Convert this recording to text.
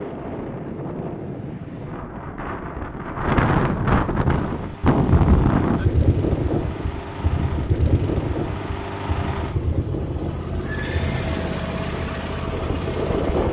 (no speech)